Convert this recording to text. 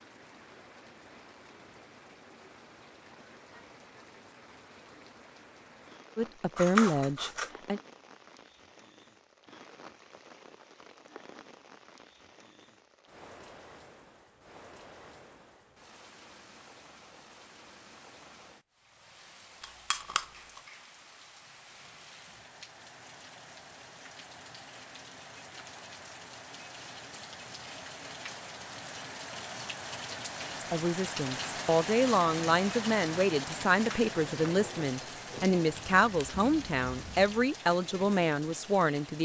Put a firm ledge and of resistance. All day long, lines of men waited to sign the papers of enlistment, and in Miss Cavell's hometown, every eligible man was sworn into the